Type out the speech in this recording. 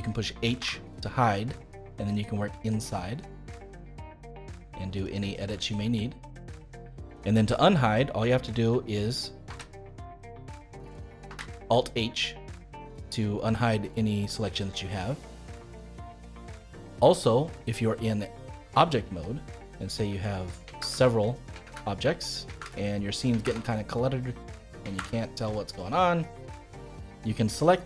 You can push H to hide, and then you can work inside and do any edits you may need. And then to unhide, all you have to do is Alt H to unhide any selection that you have. Also, if you're in object mode, and say you have several objects and your scene's getting kind of cluttered and you can't tell what's going on, you can select